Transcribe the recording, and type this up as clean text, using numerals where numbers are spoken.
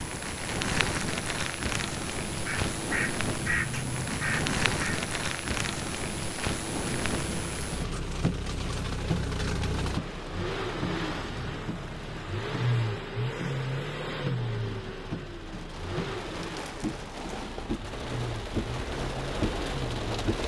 (no speech)